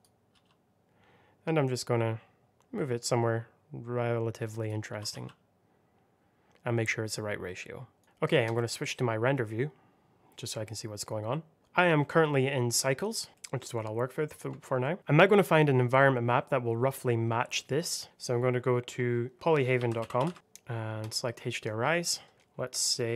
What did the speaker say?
And I'm just going to move it somewhere relatively interesting and make sure it's the right ratio. Okay, I'm going to switch to my render view just so I can see what's going on. I am currently in cycles, which is what I'll work with for now. I'm now going to find an environment map that will roughly match this. So I'm going to go to polyhaven.com and select HDRIs. Let's say